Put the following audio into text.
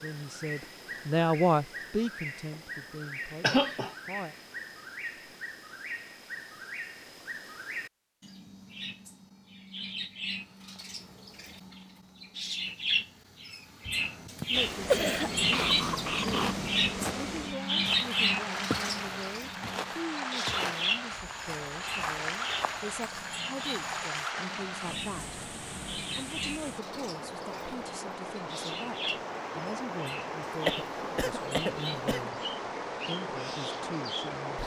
Then he said, "Now, wife, be content with being pregnant. Quiet." They said, "How do?" and things like that. And what annoyed the boys was that Peter seemed to think this was right. And as he went, he thought that this won't be well. Temper is too sharp.